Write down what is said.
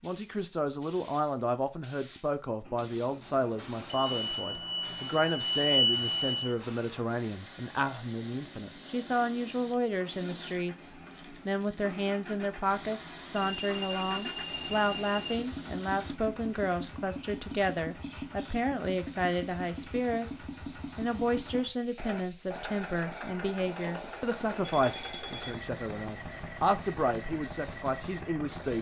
Monte Cristo is a little island I've often heard spoke of by the old sailors my father employed. A grain of sand in the centre of the Mediterranean, an atom in the infinite. She saw unusual loiterers in the streets, men with their hands in their pockets, sauntering along, loud laughing, and loud-spoken girls clustered together, apparently excited to high spirits, and a boisterous independence of temper and behaviour. "The sacrifice," returned Chateau Renaud. "Ask Debray if he would sacrifice his English steed